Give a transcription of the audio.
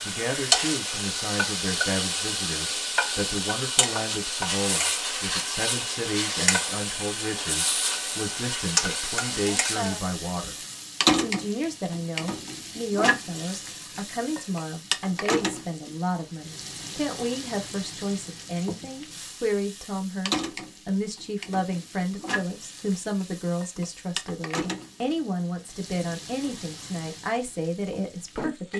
We gather too from the signs of their savage visitors that the wonderful land of Cibola, with its 7 cities and its untold riches, was distant but 20 days' journey by water. Some juniors that I know, New York fellows, are coming tomorrow, and they spend a lot of money. Can't we have first choice of anything? Queried Tom Hurst, a mischief-loving friend of Philip's, whom some of the girls distrusted a little. Anyone wants to bid on anything tonight, I say that it is perfectly